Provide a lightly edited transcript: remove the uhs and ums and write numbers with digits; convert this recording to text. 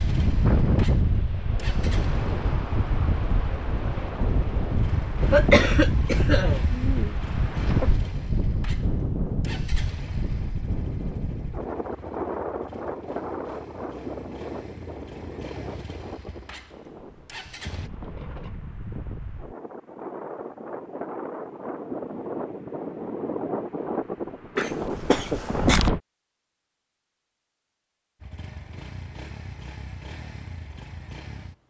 (no speech)